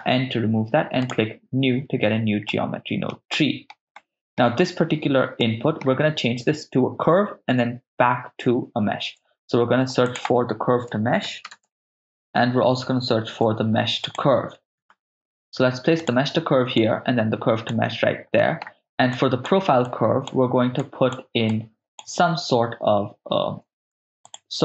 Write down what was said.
and to remove that, and click New to get a new geometry node tree. Now this particular input, we're going to change this to a curve and then back to a mesh. So we're going to search for the curve to mesh, and we're also going to search for the mesh to curve. So let's place the mesh to curve here and then the curve to mesh right there. And for the profile curve, we're going to put in some sort of